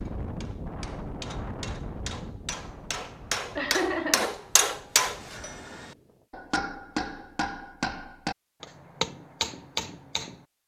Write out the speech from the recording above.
(no speech)